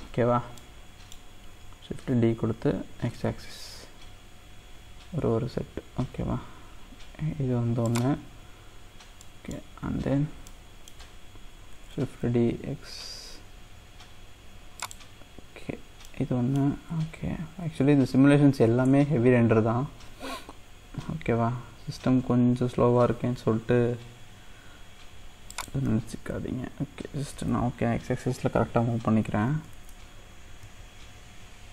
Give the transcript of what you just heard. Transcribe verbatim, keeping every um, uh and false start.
ஓகேவா. Shift D கொடுத்து X axis ஒரு ஒரு செட். ஓகேவா, இது வந்து ஒன்று. Okay, and then shift D X. Okay, இது ஒன்று. ஓகே, ஆக்சுவலி இந்த சிமுலேஷன்ஸ் எல்லாமே ஹெவி ரெண்டர் தான். ஓகேவா, சிஸ்டம் கொஞ்சம் ஸ்லோவாக இருக்கேன்னு சொல்லிட்டு நினச்சிக்காதீங்க. ஓகே, ஜஸ்ட் நான் ஓகே எக்ஸ் ஆக்சிஸில் கரெக்டாக மூவ் பண்ணிக்கிறேன்.